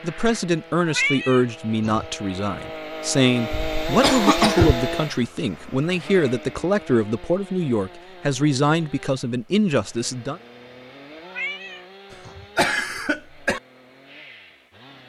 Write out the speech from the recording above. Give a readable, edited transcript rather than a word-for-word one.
The president earnestly urged me not to resign, saying, "What will the people of the country think when they hear that the collector of the Port of New York has resigned because of an injustice done?"